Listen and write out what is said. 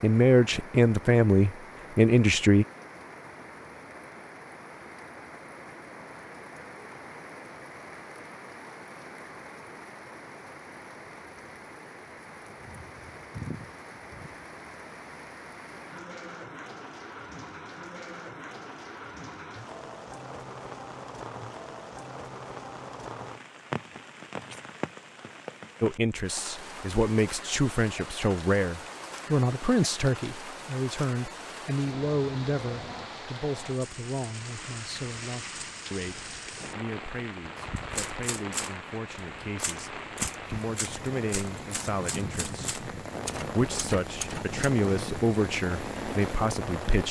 in marriage and the family and industry. No interests is what makes true friendship so rare. You are not a prince, Turkey, I returned, in the low endeavor to bolster up the wrong with my sword lock. Wait, mere preludes, but preludes in fortunate cases, to more discriminating and solid interests. Which such a tremulous overture may possibly pitch